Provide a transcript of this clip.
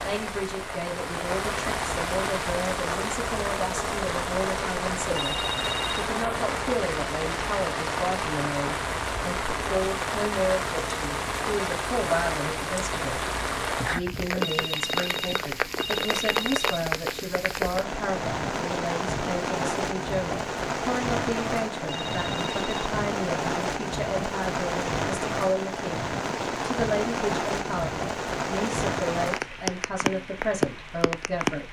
Lady Bridget gave it with all the tricks of all of her, the whimsical audacity of a born Italian sinner. She could not help feeling that Lady Powell was frightening her, and put forward no more objection, through the poor bargain at the best of it. Weak in the knee and spring-footed, it was at Miss Whale that she read a florid paragraph in the ladies' page of the Sydney Journal, calling off the engagement of that intrepid pioneer of the future empire building, Mr. Colin McKee, to the Lady Bridget Palliser, niece of the late and cousin of the present Earl of Gaverick.